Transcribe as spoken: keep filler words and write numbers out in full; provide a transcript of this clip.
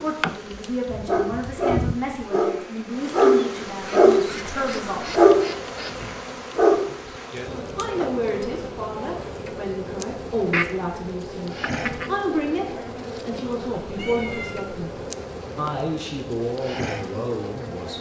work we eventually. One of the scans was messing with it. We released image to them and with superb results. Yes. I know where it is, father, Melanie cried, always glad to be of service. I'll bring it. And she was off before he could stop her. My sheep all on the road was